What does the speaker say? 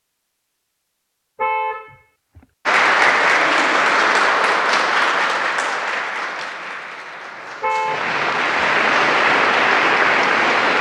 (no speech)